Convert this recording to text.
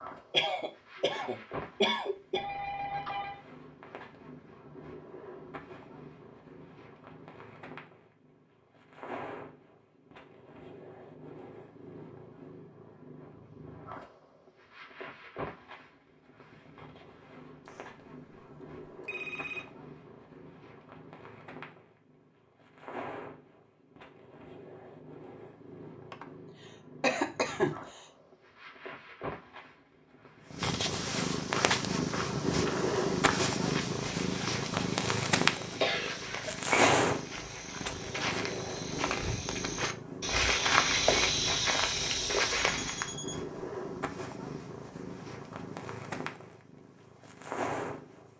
(no speech)